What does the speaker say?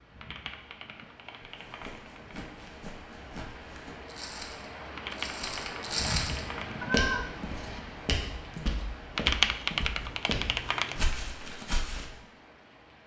(no speech)